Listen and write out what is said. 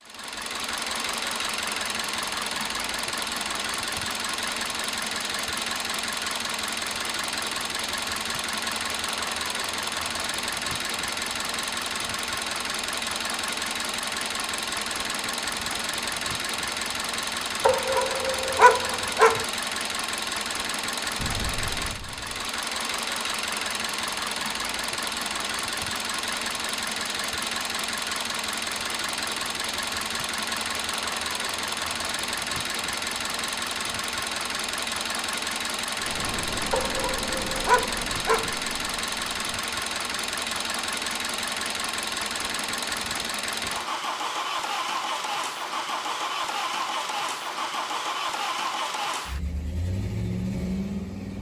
(no speech)